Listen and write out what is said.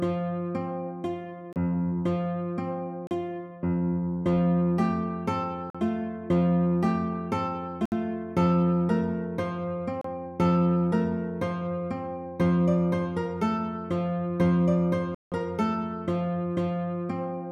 (no speech)